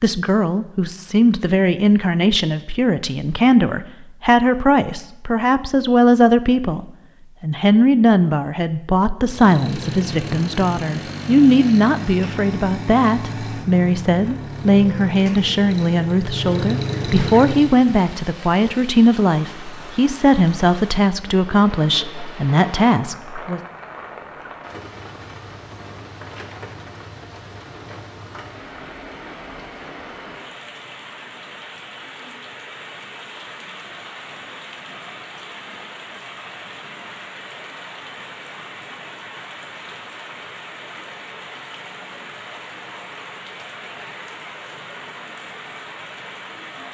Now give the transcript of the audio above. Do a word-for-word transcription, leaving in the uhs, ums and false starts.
This girl, who seemed the very incarnation of purity and candour, had her price, perhaps as well as other people, and Henry Dunbar had bought the silence of his victim's daughter. "You need not be afraid about that," Mary said, laying her hand assuringly on Ruth's shoulder. Before he went back to the quiet routine of life, he set himself a task to accomplish, and that task was